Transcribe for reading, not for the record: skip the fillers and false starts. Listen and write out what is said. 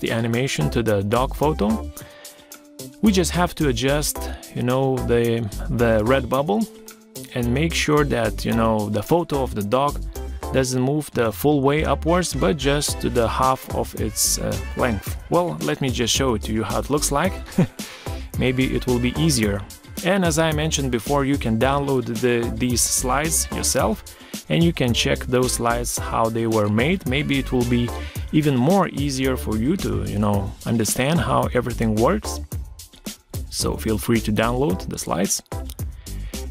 the animation to the dog photo. We just have to adjust, you know, the red bubble and make sure that, you know, the photo of the dog doesn't move the full way upwards, but just to the half of its length. Well, let me just show it to you how it looks like. Maybe it will be easier. And as I mentioned before, you can download these slides yourself and you can check those slides how they were made. Maybe it will be even more easier for you to, you know, understand how everything works. So feel free to download the slides.